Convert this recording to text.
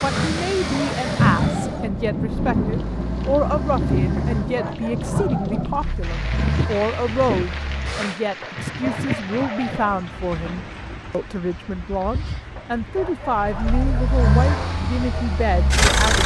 But he may be an ass and yet respected, or a ruffian and yet be exceedingly popular, or a rogue, and yet excuses will be found for him. To Richmond Lodge, and 35 new little white dimity beds were added